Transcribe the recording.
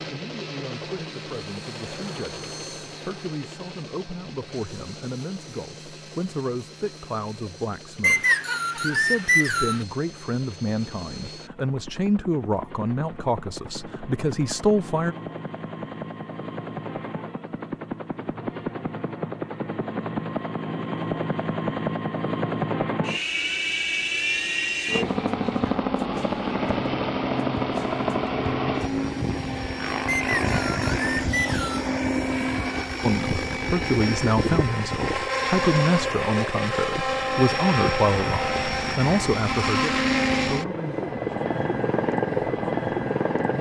Immediately on quitting the presence of the 3 judges, Hercules saw them open out before him an immense gulf, whence arose thick clouds of black smoke. He is said to have been the great friend of mankind, and was chained to a rock on Mount Caucasus because he stole fire. Hercules now found himself. Hypermnestra, on the contrary, was honored while alive, and also after her death.